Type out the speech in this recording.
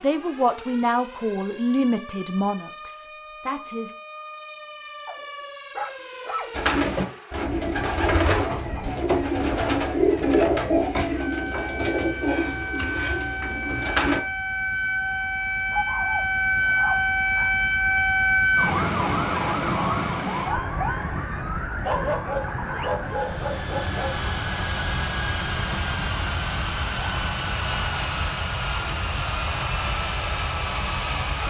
They were what we now call limited monarchs. That is,